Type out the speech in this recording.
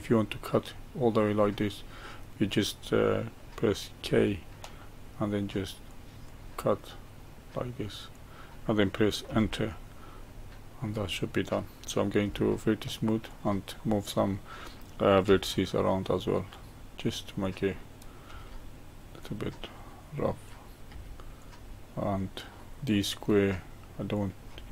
If you want to cut all the way like this, you just press K and then just cut like this, and then press enter, and that should be done. So I'm going to vertex smooth and move some vertices around as well, just to make it a little bit rough. And these square, I don't